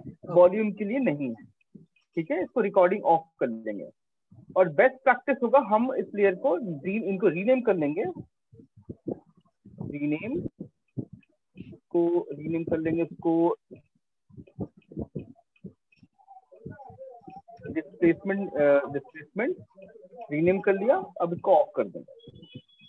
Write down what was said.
Volume के लिए नहीं है, ठीक है। इसको रिकॉर्डिंग ऑफ कर देंगे और बेस्ट प्रैक्टिस होगा हम इस लेयर को इनको रीनेम कर लेंगे, रीनेम कर लेंगे इसको डिस्प्लेसमेंट रीनेम कर लिया। अब इसको ऑफ कर देंगे,